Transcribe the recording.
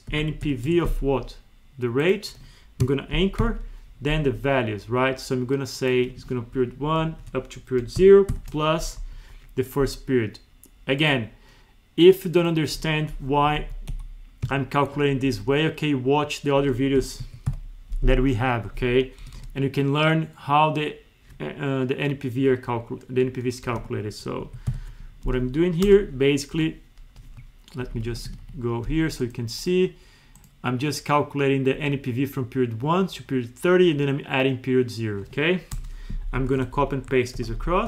NPV of what? The rate. I'm going to anchor, then the values, right? So I'm going to say it's going to period 1 up to period 0 plus the first period. Again, if you don't understand why I'm calculating this way, okay, watch the other videos that we have, okay, and you can learn how the NPV is calculated. So what I'm doing here, basically, let me just go here so you can see. I'm just calculating the NPV from period 1 to period 30, and then I'm adding period 0, okay? I'm gonna copy and paste this across.